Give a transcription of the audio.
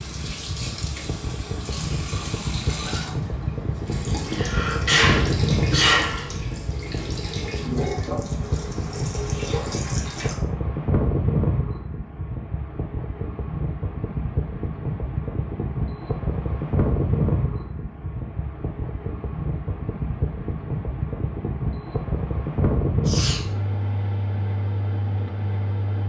(no speech)